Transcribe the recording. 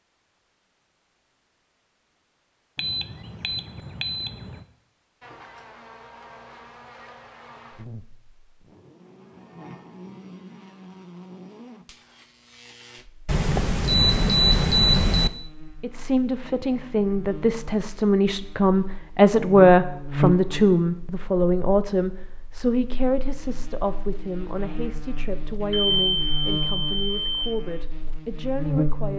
It seemed a fitting thing that this testimony should come, as it were, from the tomb, the following autumn, so he carried his sister off with him on a hasty trip to Wyoming in company with Corbett, a journey required